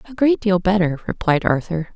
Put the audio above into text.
"A great deal better," replied Arthur.